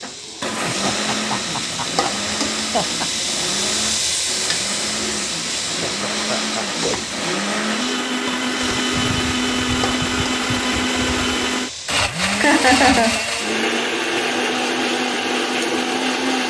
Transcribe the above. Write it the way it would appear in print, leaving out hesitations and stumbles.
(no speech)